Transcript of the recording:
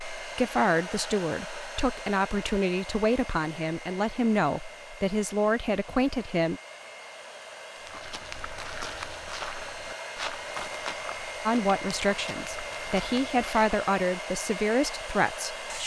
Giffard, the steward, took an opportunity to wait upon him and let him know that his lord had acquainted him on what restrictions, that he had farther uttered the severest threats